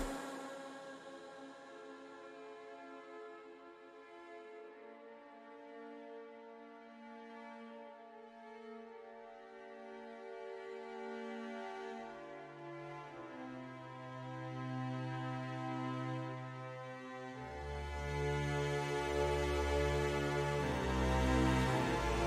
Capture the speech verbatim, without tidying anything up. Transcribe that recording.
(no speech)